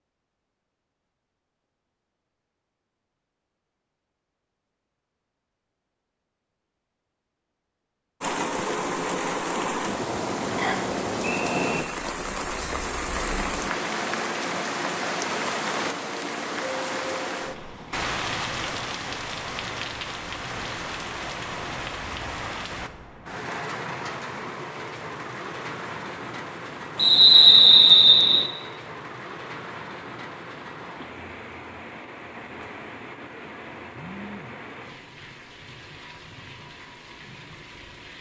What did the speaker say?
(no speech)